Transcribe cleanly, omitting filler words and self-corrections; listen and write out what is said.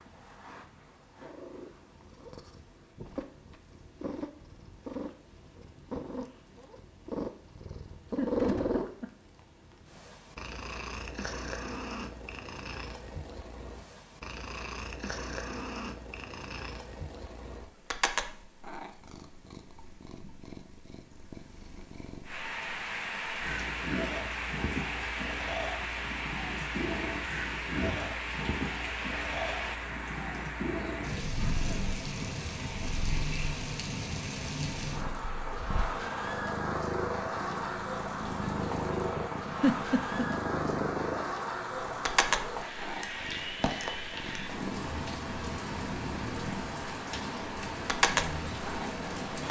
(no speech)